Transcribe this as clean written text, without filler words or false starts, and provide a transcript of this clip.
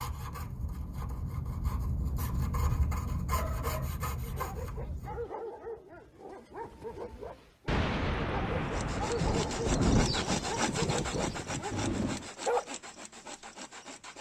(no speech)